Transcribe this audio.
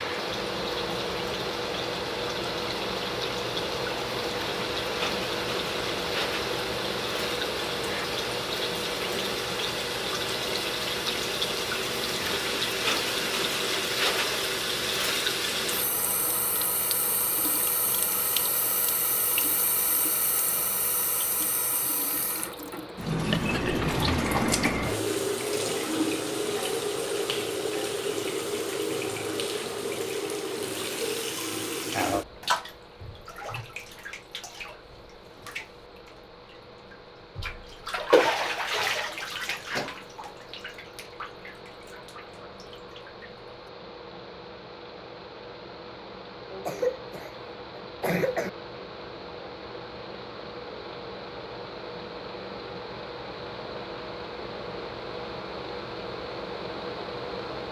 (no speech)